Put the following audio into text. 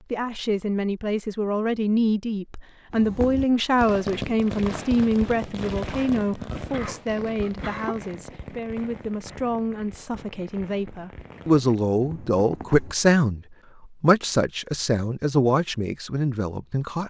The ashes in many places were already knee-deep, and the boiling showers which came from the steaming breath of the volcano forced their way into the houses, bearing with them a strong and suffocating vapour. It was a low, dull, quick sound, much such a sound as a watch makes when enveloped in cotton.